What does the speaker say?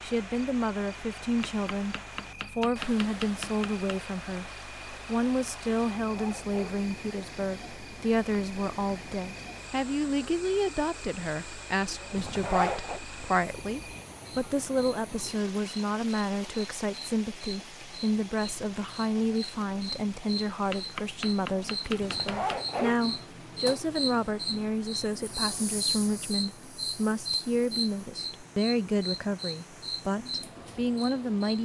She had been the mother of 15 children, 4 of whom had been sold away from her. 1 was still held in slavery in Petersburg. The others were all dead. "Have you legally adopted her?" asked Mr. Bright quietly. But this little episode was not a matter to excite sympathy in the breasts of the highly refined and tender-hearted Christian mothers of Petersburg. Now, Joseph and Robert, Mary's associate passengers from Richmond, must here be noticed. Very good recovery, but being one of the mighty